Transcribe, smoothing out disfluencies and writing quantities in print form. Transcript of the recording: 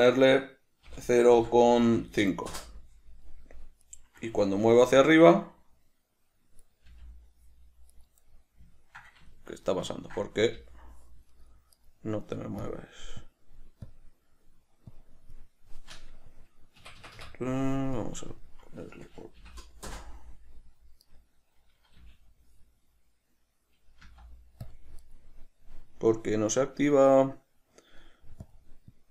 ponerle 0,5. Y cuando muevo hacia arriba, ¿qué está pasando? ¿Por qué no te me mueves? Vamos a ponerle por... ¿Por qué no se activa?